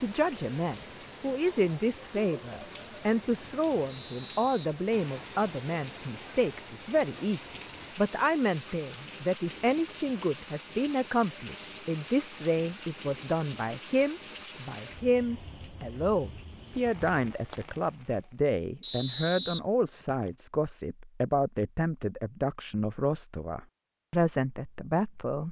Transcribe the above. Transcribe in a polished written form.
to judge a man who is in disfavor and to throw on him all the blame of other men's mistakes is very easy. But I maintain that if anything good has been accomplished in this reign, it was done by him alone. Pierre dined at the club that day and heard on all sides gossip about the attempted abduction of Rostova. Present at the battle,